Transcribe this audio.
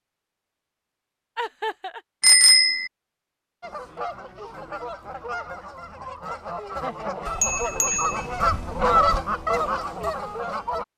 (no speech)